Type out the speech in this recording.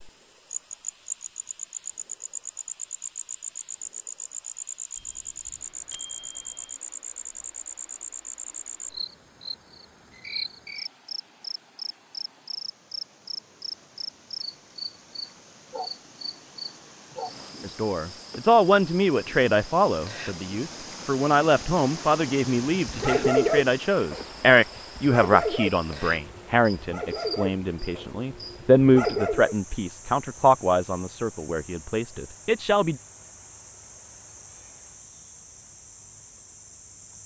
His door. "It's all one to me what trade I follow," said the youth, "for when I left home, father gave me leave to take any trade I chose." "Eric, you have Rakkeed on the brain," Harrington exclaimed impatiently, then moved the threatened piece counterclockwise on the circle where he had placed it. "It shall be